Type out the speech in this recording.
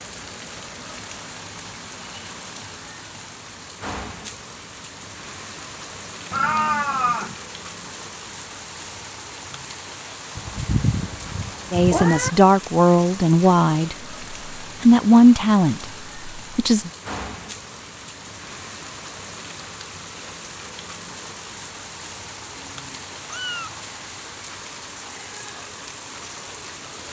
Days in this dark world and wide, and that one talent, which is